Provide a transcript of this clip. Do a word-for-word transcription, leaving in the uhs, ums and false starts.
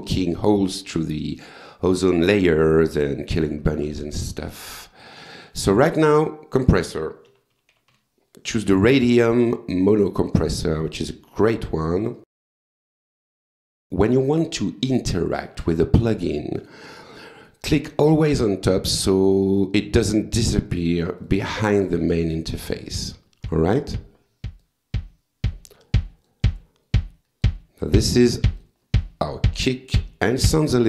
poking holes through the ozone layers and killing bunnies and stuff. So right now, compressor. Choose the Radium Mono Compressor, which is a great one. When you want to interact with a plugin, click always on top so it doesn't disappear behind the main interface. All right? Now this is our kick and sounds a little